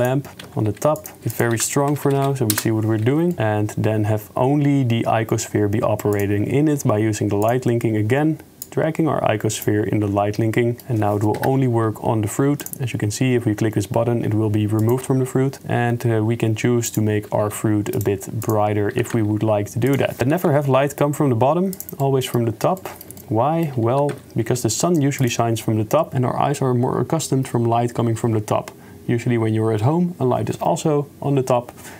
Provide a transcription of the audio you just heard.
lamp on the top. It's very strong for now, so we see what we're doing. And then have only the icosphere be operating in it by using the light linking again. Dragging our icosphere in the light linking, and now it will only work on the fruit. As you can see, if we click this button, it will be removed from the fruit, and we can choose to make our fruit a bit brighter if we would like to do that. But never have light come from the bottom, always from the top. Why? Well, because the sun usually shines from the top and our eyes are more accustomed from light coming from the top. Usually when you're at home, a light is also on the top.